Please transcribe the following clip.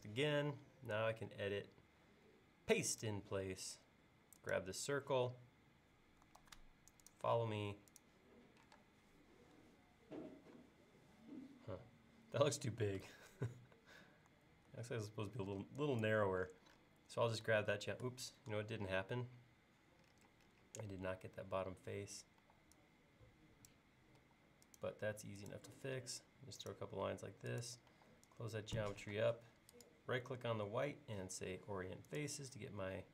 Again, now I can edit, paste in place, grab the circle, follow me. That looks too big. Looks like it's supposed to be a little narrower. So I'll just grab that channel. Oops, you know what didn't happen? I did not get that bottom face. But that's easy enough to fix. Just throw a couple lines like this. Close that geometry up. Right click on the white and say Orient Faces to get my